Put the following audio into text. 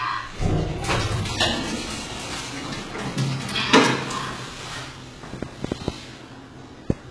(no speech)